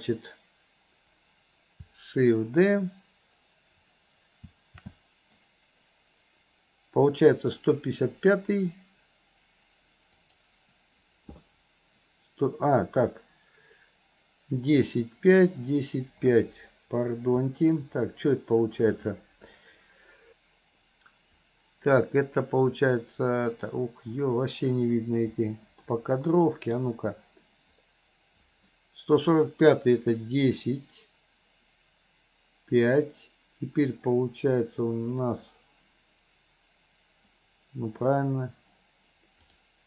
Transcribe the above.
Shift-D. Получается 155. Так. 10.5, 10.5. Пардоньте. Так, что это получается? Так, это получается... Ух, вообще не видно эти покадровки. А ну-ка. 145 это 10. 5. Теперь получается у нас... Ну, правильно.